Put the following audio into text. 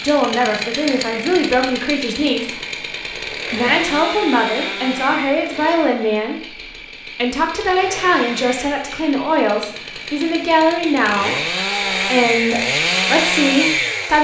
Joel never forget if I've really broken Creature's knees. Then I telephoned Mother and saw Harriet's violin man and talked to that Italian Joe sent up to clean the oils. He's in the gallery now. And let's see,